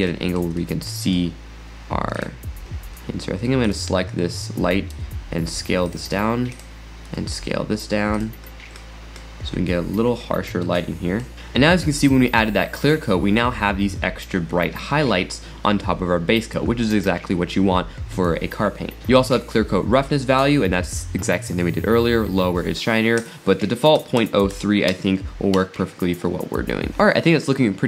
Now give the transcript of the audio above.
get an angle where we can see our hints here. I think I'm going to select this light and scale this down and scale this down so we can get a little harsher lighting here. And now as you can see, when we added that clear coat, we now have these extra bright highlights on top of our base coat, which is exactly what you want for a car paint. You also have clear coat roughness value, and that's the exact same thing we did earlier. Lower is shinier, but the default 0.03 I think will work perfectly for what we're doing. All right, I think it's looking pretty